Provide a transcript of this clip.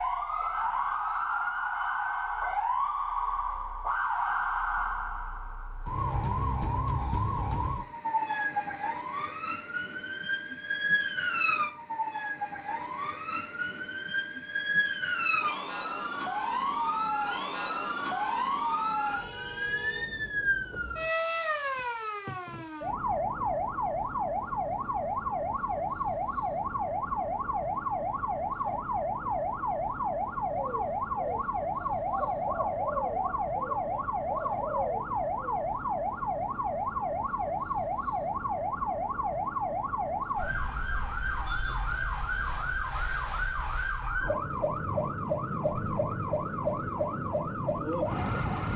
(no speech)